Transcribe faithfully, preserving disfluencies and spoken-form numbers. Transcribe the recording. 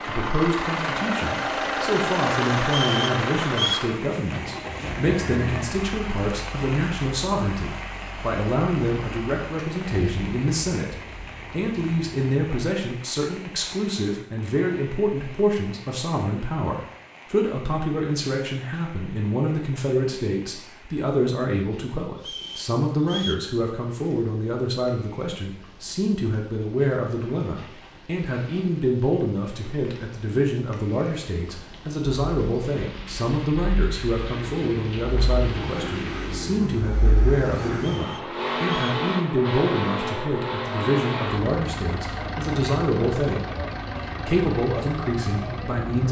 The proposed constitution, so far from implying an abolition of the state governments, makes them constituent parts of the national sovereignty by allowing them a direct representation in the Senate, and leaves in their possession certain exclusive and very important portions of sovereign power. Should a popular insurrection happen in one of the Confederate States, the others are able to quell it. Some of the writers who have come forward on the other side of the question seem to have been aware of the dilemma, and have even been bold enough to hint at the division of the larger states as a desirable thing. Some of the writers who have come forward on the other side of the question seem to have been aware of the dilemma, and have even been bold enough to hint at the division of the larger states as a desirable thing, capable of increasing by means